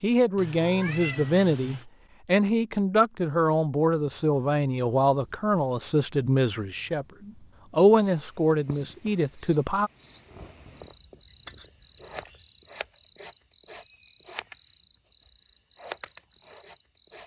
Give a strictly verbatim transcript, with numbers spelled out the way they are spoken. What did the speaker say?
He had regained his divinity, and he conducted her on board of the Sylvania, while the Colonel assisted Mrs. Shepard. Owen escorted Miss Edith to the pilot